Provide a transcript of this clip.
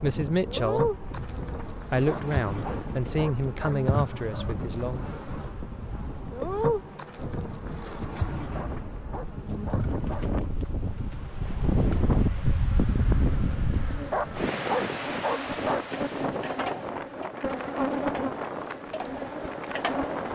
Mrs. Mitchell? I looked round, and seeing him coming after us with his long...